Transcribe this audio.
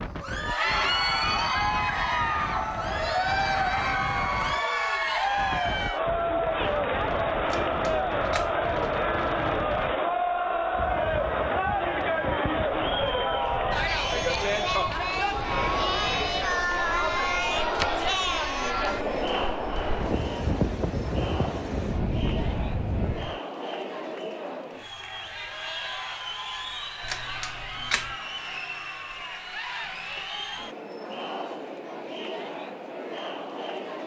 (no speech)